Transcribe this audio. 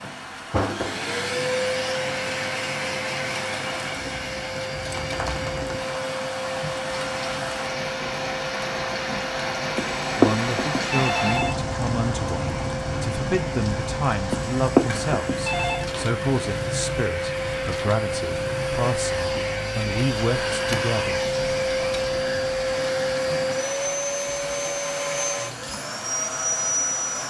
Wonderful children to come unto one, to forbid them betimes to love themselves, so causeth the spirit of gravity passing, and we wept together.